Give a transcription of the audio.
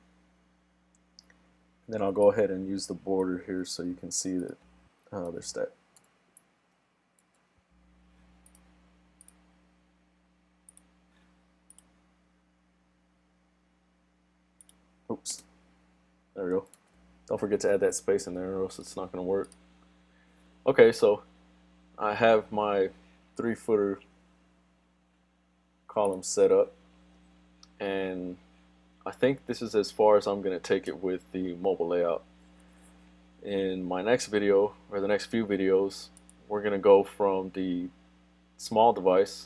And then I'll go ahead and use the border here so you can see that there's that. Oops. There we go. Don't forget to add that space in there or else it's not going to work. Okay, so I have my 3-footer column set up, and I think this is as far as I'm going to take it with the mobile layout. In my next video, or the next few videos, we're going to go from the small device